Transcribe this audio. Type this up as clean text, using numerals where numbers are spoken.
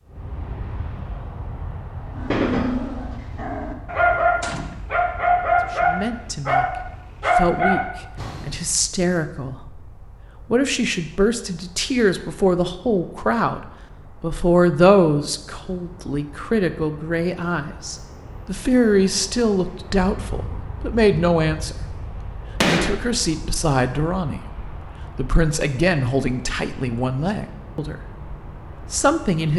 That's what she meant to make. She felt weak and hysterical. What if she should burst into tears before the whole crowd, before those coldly critical gray eyes? The fairies still looked doubtful, but made no answer, and took her seat beside Dorani, the prince again holding tightly one leg. Something in